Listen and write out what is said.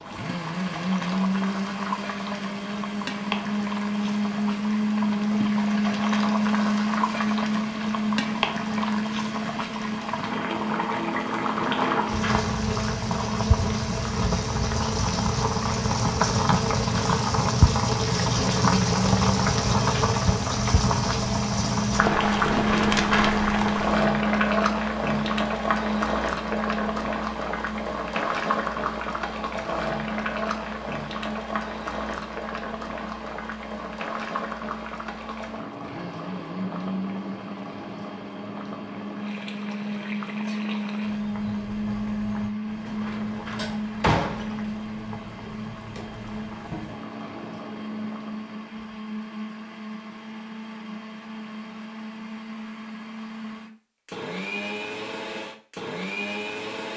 (no speech)